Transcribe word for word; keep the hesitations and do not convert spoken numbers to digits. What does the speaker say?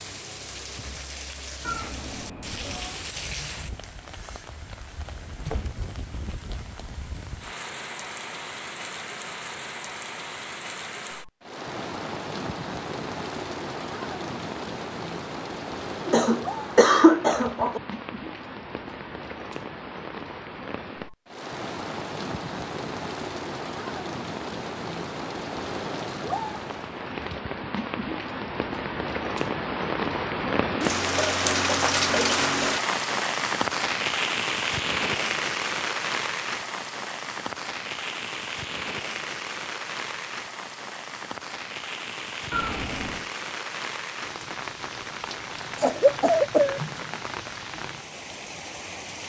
(no speech)